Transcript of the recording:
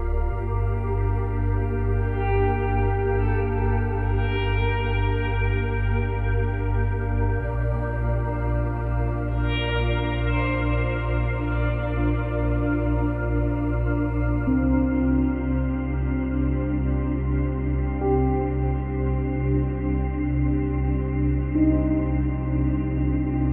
(no speech)